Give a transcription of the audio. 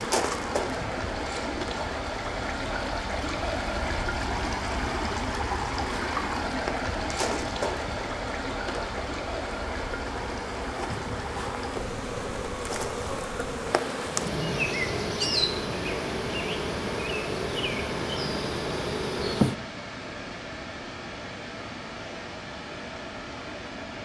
(no speech)